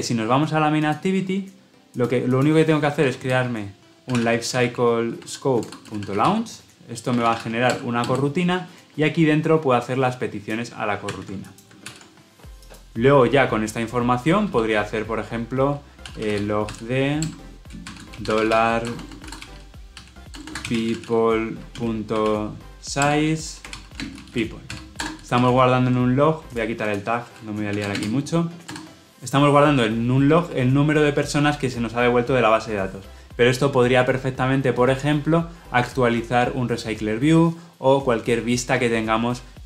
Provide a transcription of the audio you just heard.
Si nos vamos a la main activity, lo único que tengo que hacer es crearme un lifecyclescope.launch. Esto me va a generar una corrutina y aquí dentro puedo hacer las peticiones a la corrutina. Luego ya con esta información podría hacer, por ejemplo, el log de $people.size people. Estamos guardando en un log, voy a quitar el tag, no me voy a liar aquí mucho. Estamos guardando en un log el número de personas que se nos ha devuelto de la base de datos. Pero esto podría perfectamente, por ejemplo, actualizar un recycler view o cualquier vista que tengamos